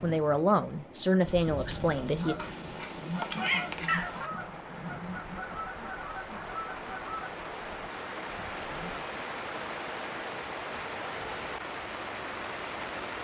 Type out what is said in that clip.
when they were alone. Sir Nathaniel explained that he